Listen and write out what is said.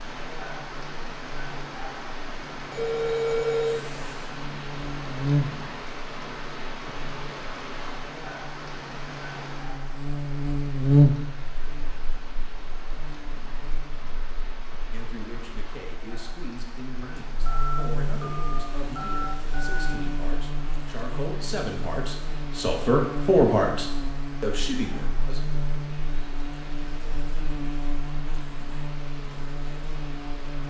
Squeezed in grains, or in other words, of beer, 16 parts, charcoal, 7 parts, sulfur, 4 parts, of shipping work.